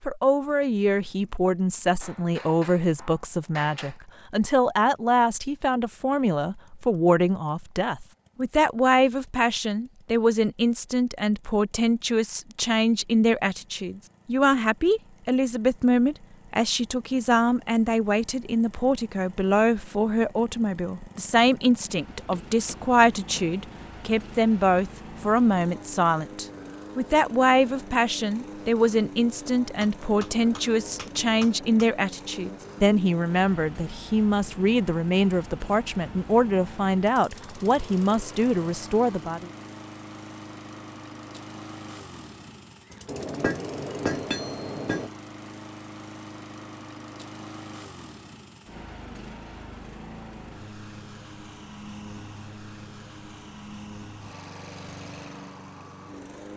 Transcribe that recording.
For over a year he pored incessantly over his books of magic, until at last he found a formula for warding off death. With that wave of passion there was an instant and portentous change in their attitudes. "You are happy?" Elizabeth murmured, as she took his arm and they waited in the portico below for her automobile. The same instinct of disquietude kept them both for a moment silent. With that wave of passion there was an instant and portentous change in their attitudes. Then he remembered that he must read the remainder of the parchment in order to find out what he must do to restore the body.